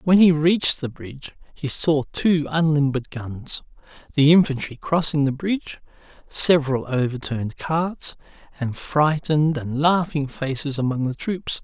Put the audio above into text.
When he reached the bridge, he saw 2 unlimbered guns, the infantry crossing the bridge, several overturned carts, and frightened and laughing faces among the troops.